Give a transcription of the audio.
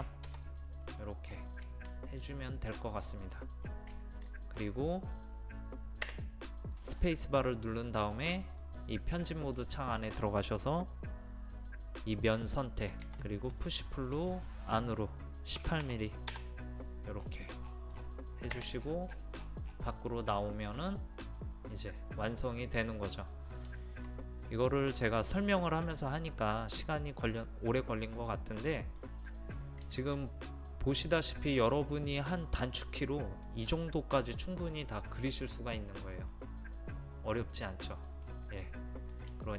이렇게 해주면 될 것 같습니다. 그리고 스페이스바를 누른 다음에 이 편집 모드 창 안에 들어가셔서 이 면 선택 그리고 푸시풀로 안으로 18mm 이렇게 해주시고 밖으로 나오면은 이제 완성이 되는 거죠. 이거를 제가 설명을 하면서 하니까 시간이 오래 걸린 것 같은데, 지금 보시다시피 여러분이 한 단축키로 이 정도까지 충분히 다 그리실 수가 있는 거예요. 어렵지 않죠. 예.